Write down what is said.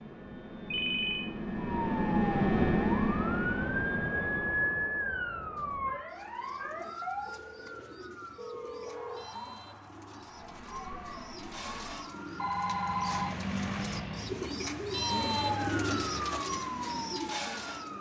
(no speech)